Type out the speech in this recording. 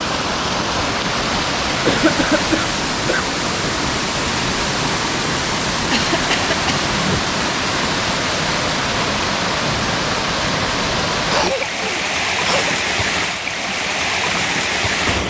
(no speech)